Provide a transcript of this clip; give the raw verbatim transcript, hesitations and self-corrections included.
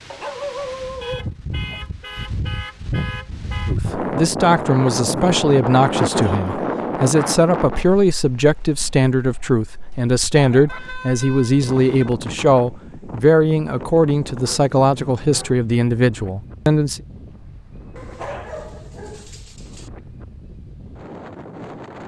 This doctrine was especially obnoxious to him, as it set up a purely subjective standard of truth, and a standard, as he was easily able to show, varying according to the psychological history of the individual.